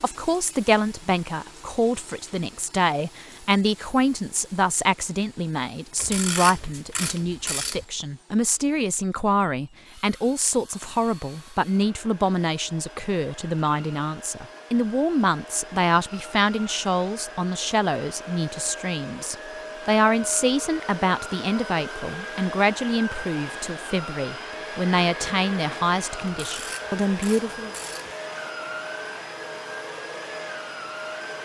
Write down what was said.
Of course, the gallant banker called for it the next day, and the acquaintance thus accidentally made soon ripened into mutual affection. A mysterious inquiry, and all sorts of horrible but needful abominations occur to the mind in answer. In the warm months they are to be found in shoals on the shallows near to streams. They are in season about the end of April, and gradually improve till February, when they attain their highest condition. Well, then beautiful.